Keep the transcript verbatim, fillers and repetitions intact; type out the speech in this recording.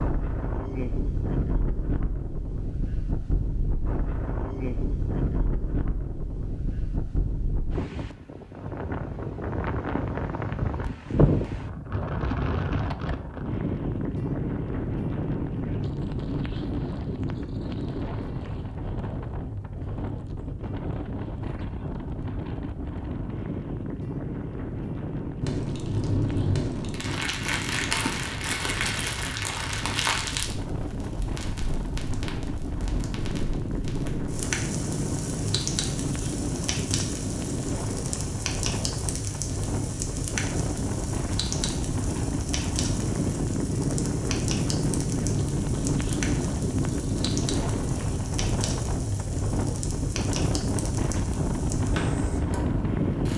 (no speech)